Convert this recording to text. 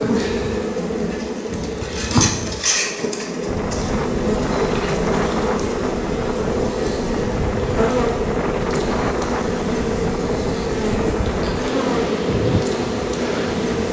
(no speech)